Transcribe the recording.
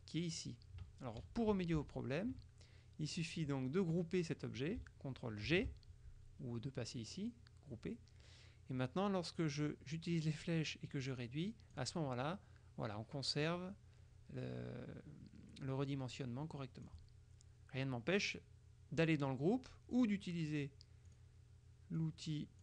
qui est ici. Alors pour remédier au problème, il suffit donc de grouper cet objet, CTRL-G, ou de passer ici, grouper. Et maintenant, lorsque j'utilise les flèches et que je réduis, à ce moment-là, voilà, on conserve le redimensionnement correctement. Rien ne m'empêche d'aller dans le groupe ou d'utiliser l'outil